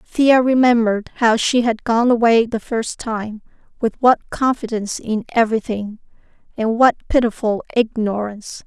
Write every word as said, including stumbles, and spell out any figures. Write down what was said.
Thea remembered how she had gone away the first time, with what confidence in everything, and what pitiful ignorance.